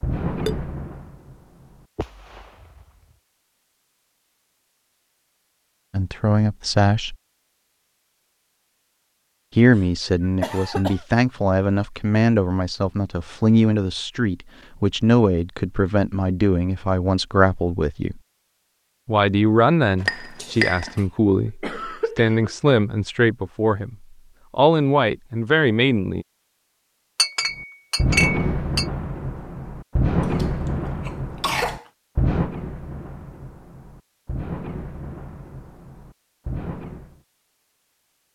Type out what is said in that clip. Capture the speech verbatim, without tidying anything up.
And throwing up the sash. "Hear me," said Nicholas, "and be thankful I have enough command over myself not to fling you into the street, which no aid could prevent my doing if I once grappled with you." "Why do you run, then?" she asked him coolly, standing slim and straight before him, all in white and very maidenly.